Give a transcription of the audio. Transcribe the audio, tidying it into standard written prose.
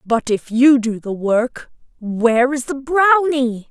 But if you do the work, where is the brownie?